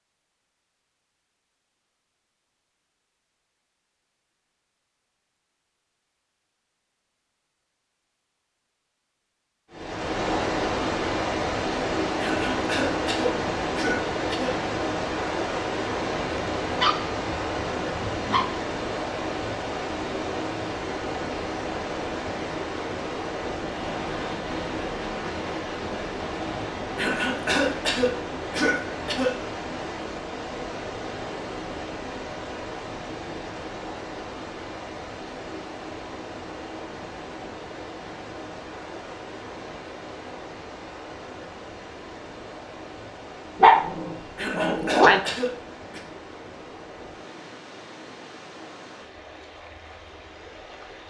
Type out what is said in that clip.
(no speech)